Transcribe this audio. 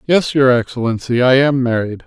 Yes, Your Excellency, I am married.